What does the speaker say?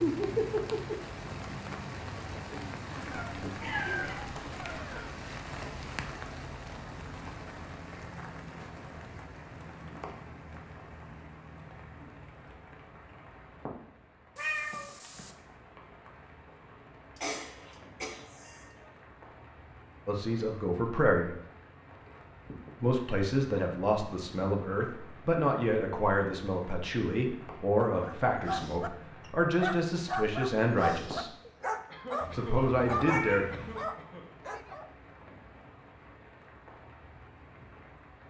Policies of Gopher Prairie. Most places that have lost the smell of earth, but not yet acquired the smell of patchouli or of factory smoke, are just as suspicious and righteous. Suppose I did dare...